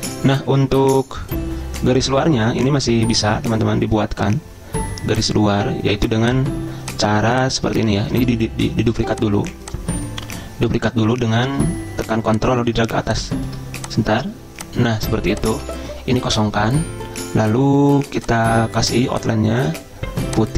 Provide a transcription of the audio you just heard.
Nah, untuk garis luarnya ini masih bisa teman-teman dibuatkan garis luar, yaitu dengan cara seperti ini ya. Ini diduplikat dulu. Duplikat dulu dengan tekan Ctrl lalu di drag ke atas. Sebentar. Nah, seperti itu. Ini kosongkan. Lalu kita kasih outline-nya putih.